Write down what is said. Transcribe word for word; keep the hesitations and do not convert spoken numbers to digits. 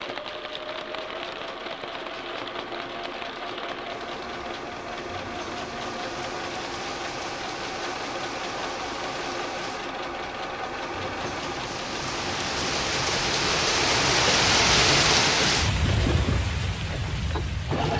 (no speech)